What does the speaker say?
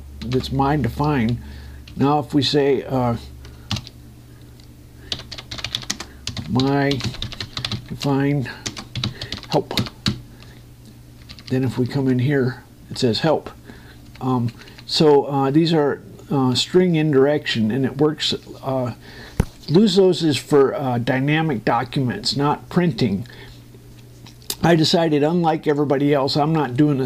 that's mine to find. Now if we say my define help, then if we come in here it says help. These are string indirection, and it works. Lose those is for dynamic documents, not printing. I decided, unlike everybody else, I'm not doing